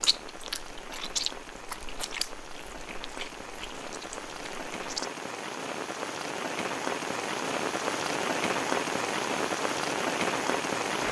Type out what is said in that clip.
(no speech)